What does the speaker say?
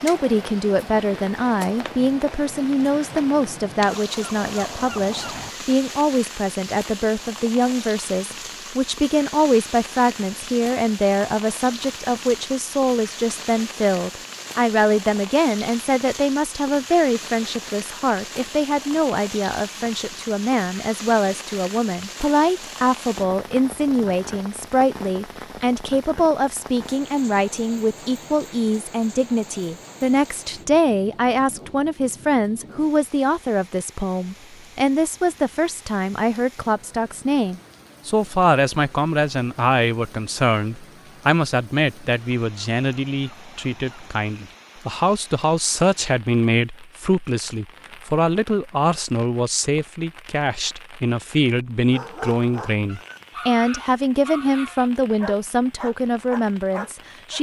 Nobody can do it better than I, being the person who knows the most of that which is not yet published, being always present at the birth of the young verses, which begin always by fragments here and there of a subject of which his soul is just then filled. I rallied them again, and said that they must have a very friendshipless heart if they had no idea of friendship to a man as well as to a woman. Polite, affable, insinuating, sprightly, and capable of speaking and writing with equal ease and dignity. The next day I asked one of his friends who was the author of this poem, and this was the first time I heard Klopstock's name. So far as my comrades and I were concerned, I must admit that we were generally treated kindly. A house-to-house search had been made fruitlessly, for our little arsenal was safely cached in a field beneath growing grain. And, having given him from the window some token of remembrance, she